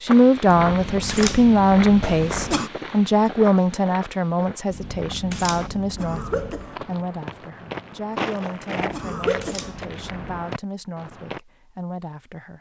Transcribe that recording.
She moved on with her sweeping, lounging pace, and Jack Wilmington, after a moment's hesitation, bowed to Miss Northwick and went after her.